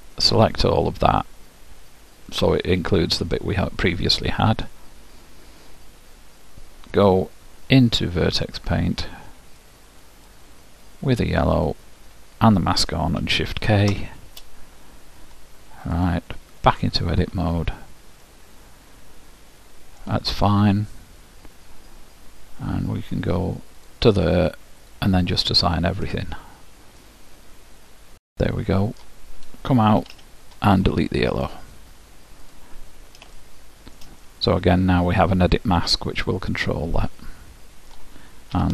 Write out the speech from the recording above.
select all of that, so it includes the bit we previously had. Go into Vertex Paint with a yellow and the mask on, and Shift K. Right, back into edit mode. That's fine, and we can go to there and then just assign everything. There we go. Come out and delete the yellow. So again, now we have an edit mask which will control that.